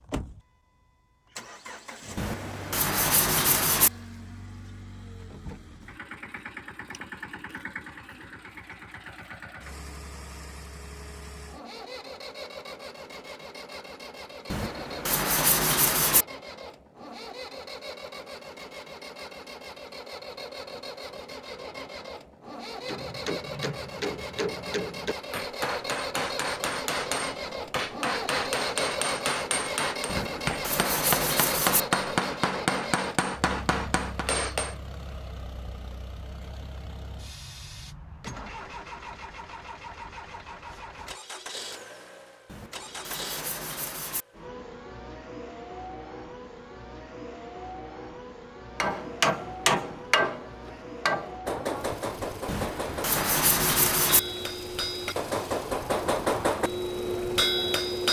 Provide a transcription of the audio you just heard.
(no speech)